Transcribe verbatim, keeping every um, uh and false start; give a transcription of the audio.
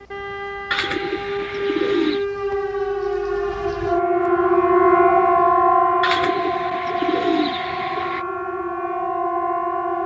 (no speech)